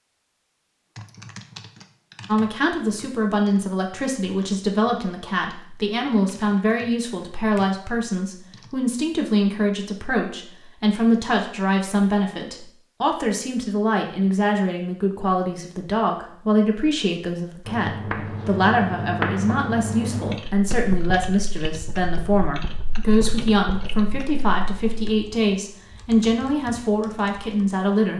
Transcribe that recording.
On account of the superabundance of electricity which is developed in the cat, the animal is found very useful to paralyzed persons who instinctively encourage its approach, and from the touch derive some benefit. Authors seem to delight in exaggerating the good qualities of the dog, while they depreciate those of the cat. The latter, however, is not less useful, and certainly less mischievous, than the former. It goes with young from 55 to 58 days, and generally has 4 or 5 kittens at a litter.